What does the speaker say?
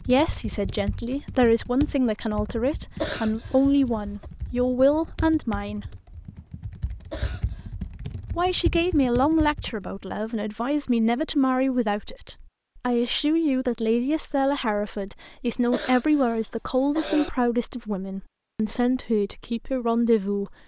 Yes, he said gently, there is one thing that can alter it, and only one. Your will and mine. Why, she gave me a long lecture about love and advised me never to marry without it. I assure you that Lady Estella Hereford is known everywhere as the coldest and proudest of women, and sent her to keep her rendezvous